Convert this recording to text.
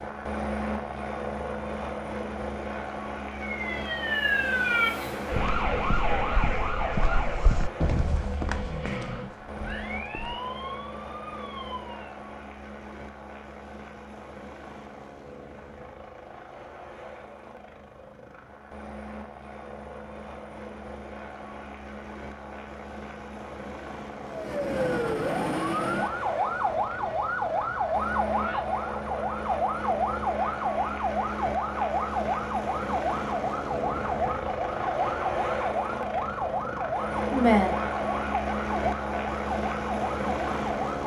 Man.